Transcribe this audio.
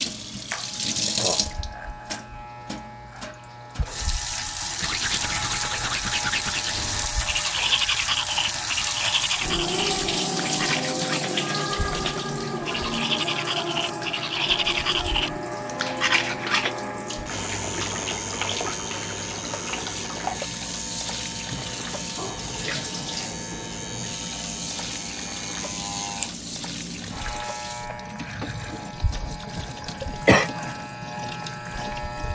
(no speech)